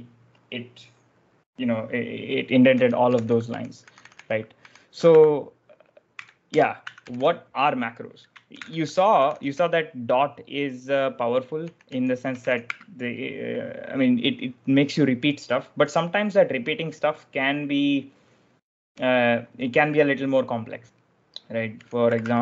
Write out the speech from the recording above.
it indented all of those lines, right? So yeah, what are macros? You saw that dot is powerful in the sense that it makes you repeat stuff, but sometimes that repeating stuff can be a little more complex, right? For example,